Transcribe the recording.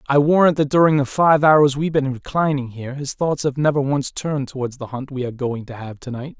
I warrant that during the 5 hours we've been reclining here, his thoughts have never once turned towards the hunt we are going to have tonight.